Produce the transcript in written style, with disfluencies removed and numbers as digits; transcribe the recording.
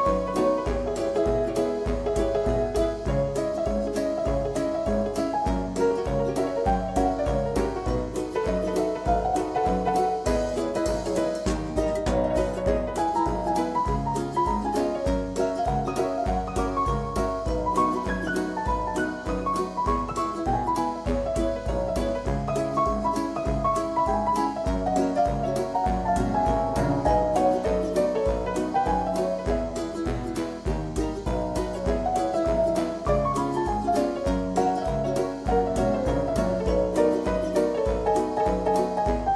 (no speech)